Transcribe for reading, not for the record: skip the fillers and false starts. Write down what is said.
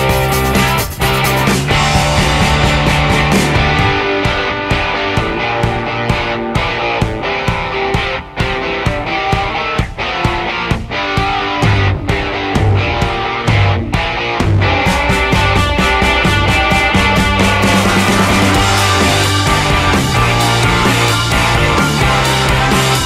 (no speech)